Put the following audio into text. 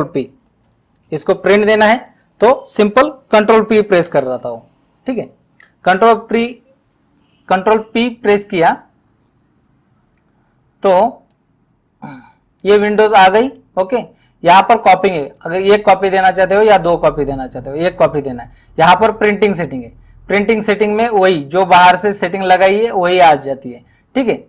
P, इसको print देना है तो सिंपल कंट्रोल P प्रेस कर रहा था वो, ठीक है। कंट्रोल P प्रेस किया तो ये विंडोज आ गई, ओके। यहां पर कॉपिंग है, अगर एक कॉपी देना चाहते हो या 2 कॉपी देना चाहते हो, 1 कॉपी देना है। यहां पर प्रिंटिंग सेटिंग है, प्रिंटिंग सेटिंग में वही जो बाहर से सेटिंग लगाई है वही आ जाती है, ठीक है।